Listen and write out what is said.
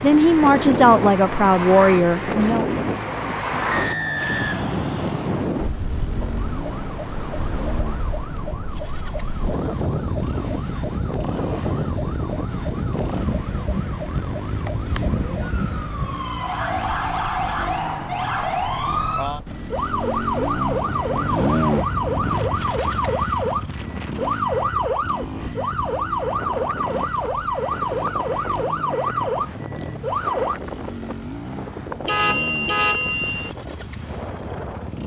Then he marches out like a proud warrior. No.